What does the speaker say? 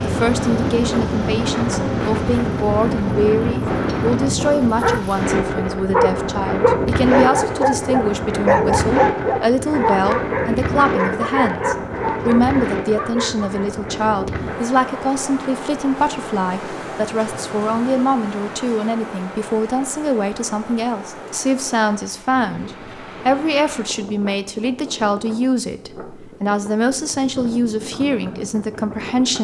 The first indication of impatience, of being bored and weary, will destroy much of one's influence with a deaf child. It can be asked to distinguish between a whistle, a little bell, and the clapping of the hands. Remember that the attention of a little child is like a constantly flitting butterfly that rests for only a moment or two on anything before dancing away to something else. See if sound is found. Every effort should be made to lead the child to use it. And as the most essential use of hearing is in the comprehension